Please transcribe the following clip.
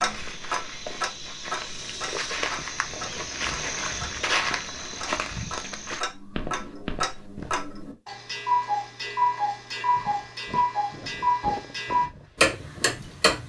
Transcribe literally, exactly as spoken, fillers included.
(no speech)